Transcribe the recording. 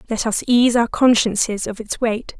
Let us ease our consciences of its weight,